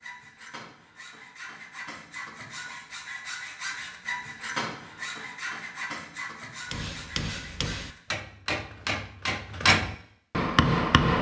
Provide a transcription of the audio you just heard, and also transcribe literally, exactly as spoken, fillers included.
(no speech)